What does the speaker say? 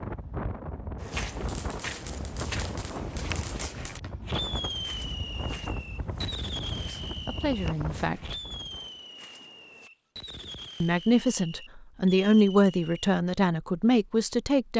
A pleasure, in fact. Magnificent, and the only worthy return that Anna could make was to take